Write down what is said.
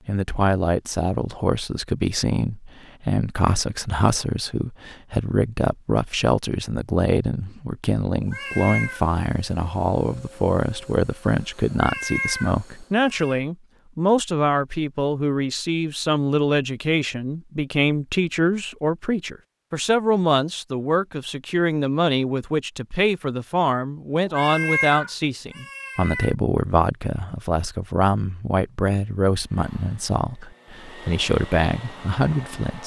In the twilight, saddled horses could be seen, and Cossacks and hussars who had rigged up rough shelters in the glade and were kindling glowing fires in a hollow of the forest where the French could not see the smoke. Naturally, most of our people who received some little education became teachers or preachers. For several months, the work of securing the money with which to pay for the farm went on without ceasing. On the table were vodka, a flask of rum, white bread, roast mutton, and salt. And he showed her bag, 100 flints.